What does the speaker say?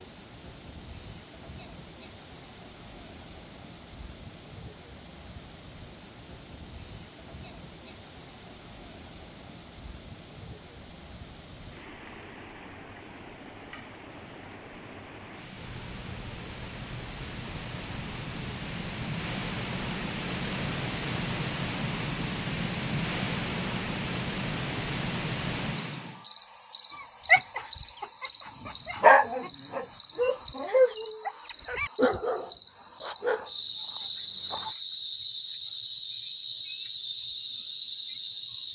(no speech)